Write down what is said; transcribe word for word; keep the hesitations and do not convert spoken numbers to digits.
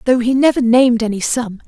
though he never named any sum.